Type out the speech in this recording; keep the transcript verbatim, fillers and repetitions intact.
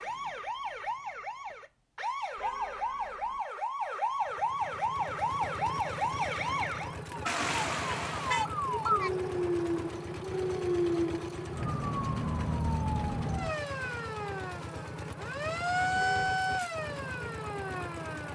(no speech)